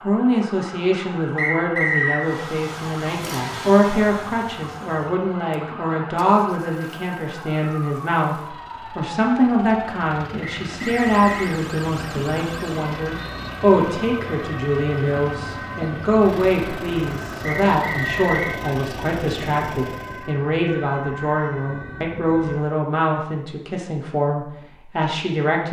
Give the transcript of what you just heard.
or only association with the word was a yellow face and a nightcap, or a pair of crutches, or a wooden leg, or a dog with a decanter stand in his mouth, or something of that kind, and she stared at me with the most delightful wonder. Oh, take her to Julian Mills, and go away, please. So that, in short, I was quite distracted, and raved about the drawing room, right rosy little mouth into kissing form, as she directed